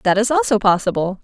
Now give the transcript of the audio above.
That is also possible.